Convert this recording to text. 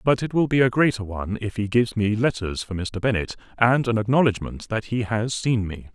but it will be a greater one if he gives me letters for Mr. Bennet, and an acknowledgment that he has seen me.